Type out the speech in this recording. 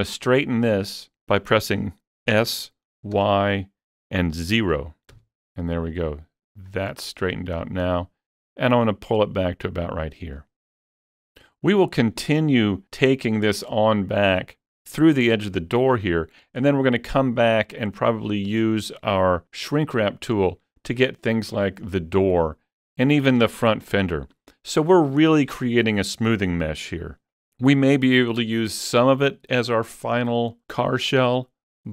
straighten this by pressing S, Y, and 0. And there we go. That's straightened out now. And I want to pull it back to about right here. We will continue taking this on back through the edge of the door here, and then we're going to come back and probably use our shrink wrap tool to get things like the door and even the front fender. So we're really creating a smoothing mesh here. We may be able to use some of it as our final car shell,